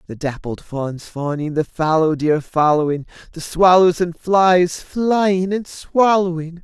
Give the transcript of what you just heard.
The dappled fawns fawning, the fallow deer following, the swallows and flies flying and swallowing.